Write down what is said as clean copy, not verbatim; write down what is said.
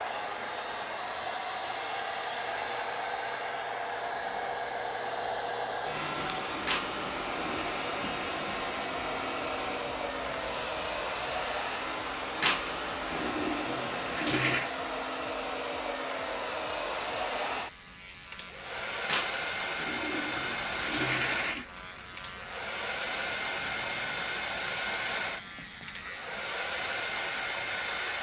(no speech)